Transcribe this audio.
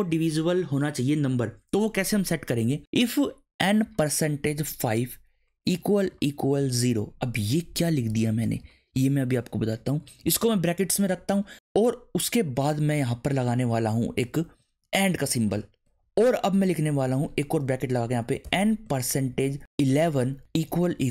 Divisible होना चाहिए number, तो वो कैसे हम सेट करेंगे? If n % 5 equal 0। अब ये क्या लिख दिया मैंने, ये मैं अभी आपको बताता हूँ। इसको मैं ब्रैकेट्स में रखता हूँ और उसके बाद मैं यहाँ पर लगाने वाला हूँ एक एंड का सिंबल, और अब मैं लिखने वाला हूँ एक और ब्रैकेट लगा के यहाँ पे n % 11 इक्वल